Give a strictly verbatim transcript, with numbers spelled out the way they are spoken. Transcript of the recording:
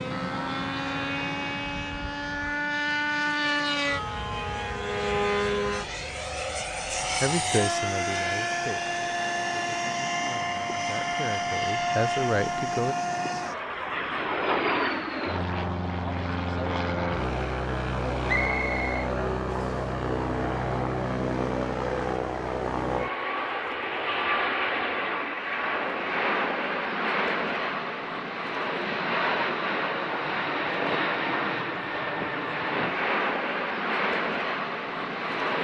Every citizen of the United States that territory has the right to go